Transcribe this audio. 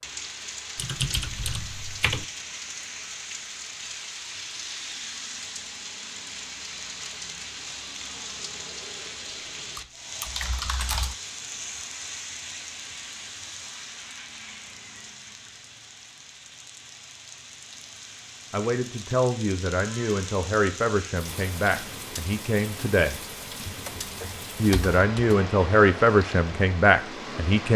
I waited to tell you that I knew until Harry Feversham came back, and he came today. You that I knew until Harry Feversham came back, and he came.